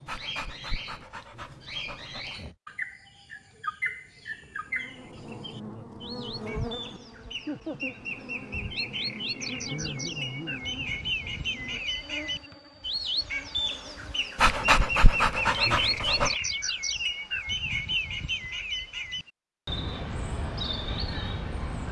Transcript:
(no speech)